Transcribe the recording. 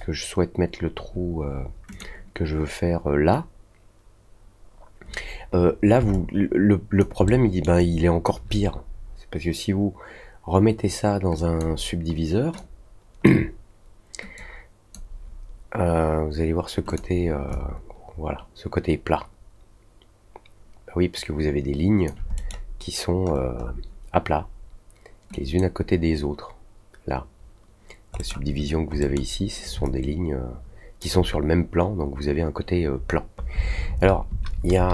que je souhaite mettre le trou que je veux faire là. Là, le problème, il est encore pire. C'est parce que si vous remettez ça dans un subdiviseur, vous allez voir ce côté, voilà, ce côté est plat. Oui, parce que vous avez des lignes qui sont à plat, les unes à côté des autres. Là, la subdivision que vous avez ici, ce sont des lignes qui sont sur le même plan, donc vous avez un côté plan. Alors, il y a